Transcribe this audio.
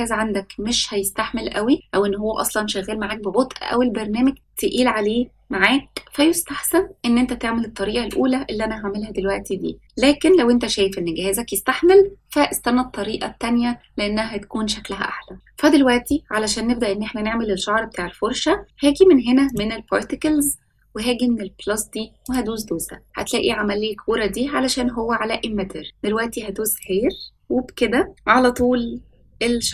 عندك مش هيستحمل قوي، او ان هو اصلا شغال معاك ببطء، او البرنامج تقيل عليه معاك، فيستحسن ان انت تعمل الطريقة الاولى اللي انا هعملها دلوقتي دي. لكن لو انت شايف ان جهازك يستحمل فاستنى الطريقة التانية لانها هتكون شكلها احلى. فدلوقتي علشان نبدأ ان احنا نعمل الشعر بتاع الفرشة، هاجي من هنا من البارتيكلز وهاجي من البلس دي وهدوس دوسة، هتلاقي عمل لي الكورة دي علشان هو على إيميتر. دلوقتي هدوس هير، وبكده على طول